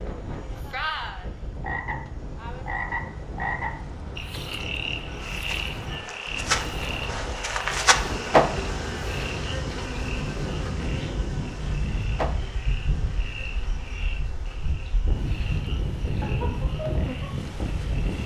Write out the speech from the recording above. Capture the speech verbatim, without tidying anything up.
(no speech)